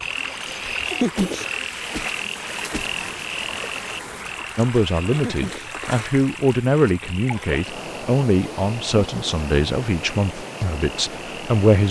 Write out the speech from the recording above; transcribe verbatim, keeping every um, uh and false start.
Numbers are limited, and who ordinarily communicate only on certain Sundays of each month, rabbits, and where his